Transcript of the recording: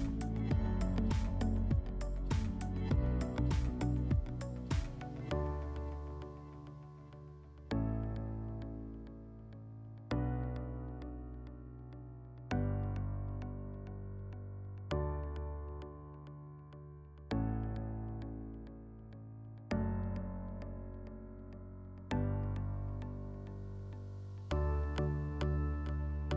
(no speech)